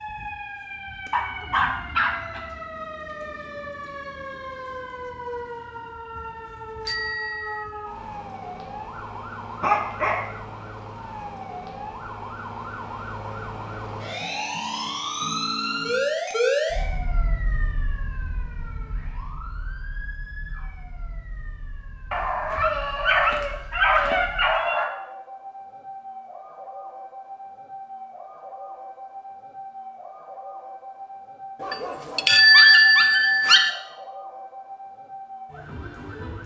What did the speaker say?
(no speech)